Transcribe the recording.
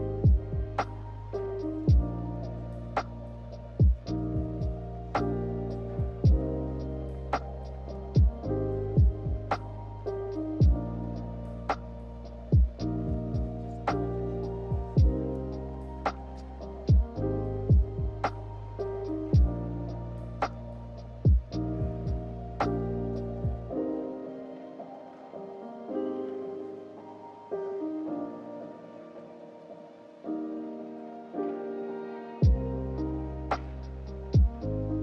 (no speech)